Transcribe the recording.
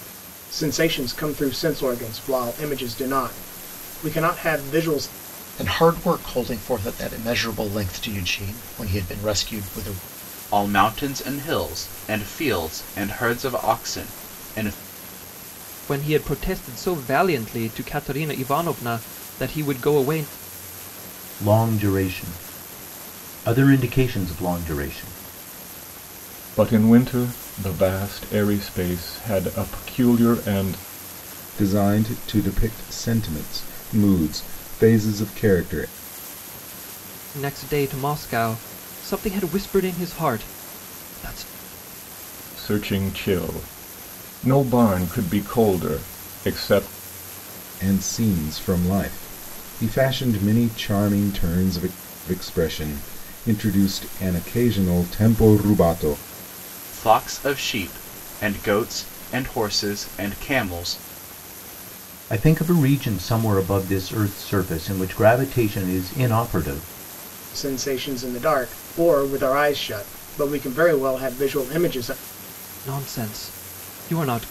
Sensations come through sense organs, while images do not. We cannot have visuals. And hard work holding forth at that immeasurable length to Eugene, when he had been rescued with a... All mountains and hills, and fields, and herds of oxen, and... When he had protested so valiantly to Katerina Ivanovna that he would go away. Long duration. Other indications of long duration. But in winter, the vast, airy space had a peculiar and... designed to depict sentiments, moods, phases of character. Next day to Moscow, something had whispered in his heart. That's... Searching chill. No barn could be colder, except... And scenes from life. He fashioned many charming turns of expression, introduced an occasional tempo rubato. Flocks of sheep, and goats, and horses, and camels. I think of a region somewhere above this Earth's surface in which gravitation is inoperative. Sensations in the dark, or with our eyes shut, but we can very well have visual images. Nonsense. You are not